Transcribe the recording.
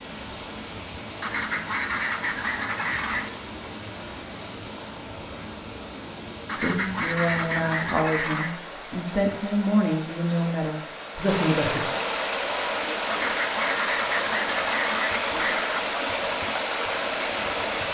You spent 10 mornings in your meadow. Just leave it.